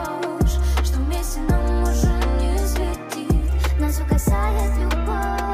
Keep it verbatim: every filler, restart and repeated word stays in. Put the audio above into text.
(no speech)